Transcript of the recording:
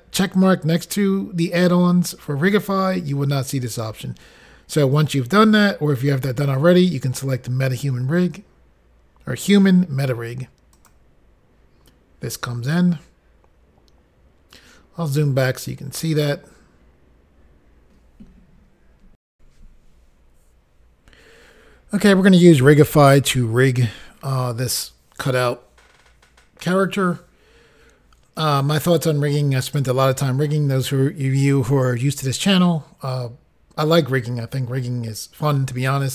check mark next to the add-ons for Rigify, you will not see this option. So once you've done that, or if you have that done already, you can select MetaHuman Rig or Human Meta Rig. This comes in. I'll zoom back so you can see that. Okay, we're going to use Rigify to rig this cutout character. My thoughts on rigging, I spent a lot of time rigging. Those of you who are used to this channel, I like rigging. I think rigging is fun, to be honest.